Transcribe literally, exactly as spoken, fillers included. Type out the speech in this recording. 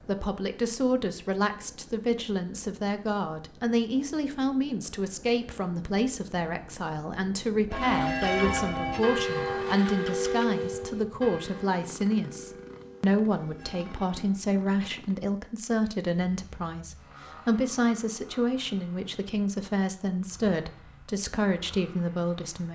The public disorders relaxed the vigilance of their guard, and they easily found means to escape from the place of their exile and to repair, though with some precaution and in disguise, to the court of Licinius. No one would take part in so rash and ill-concerted an enterprise, and besides, the situation in which the king's affairs then stood discouraged even the boldest and